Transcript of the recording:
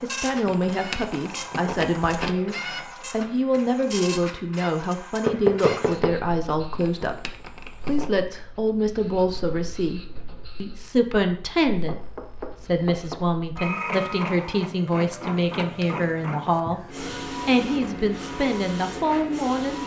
"A spaniel may have puppies," I said in my fear, "and he will never be able to know how funny they look with their eyes all closed up. Please let old Mr. Bolsover see." "Superintendent," said Mrs. Wilmington, lifting her teasing voice to make him hear her in the hall, "and he's been spending the whole morning